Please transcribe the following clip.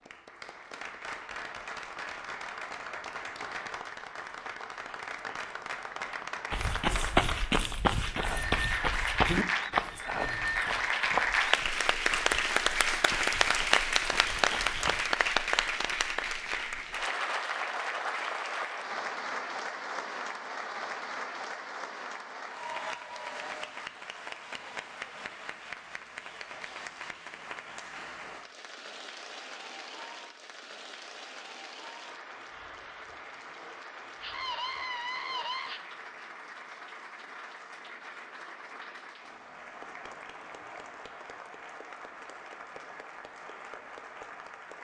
(no speech)